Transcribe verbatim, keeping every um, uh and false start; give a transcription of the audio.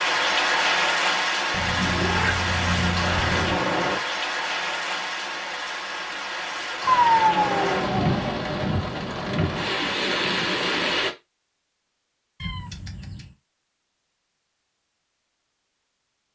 (no speech)